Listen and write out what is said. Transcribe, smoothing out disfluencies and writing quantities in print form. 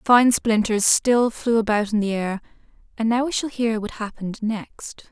Fine splinters still flew about in the air, and now we shall hear what happened next.